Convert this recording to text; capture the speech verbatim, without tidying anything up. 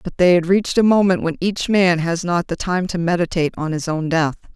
but they had reached a moment when each man has not the time to meditate on his own death.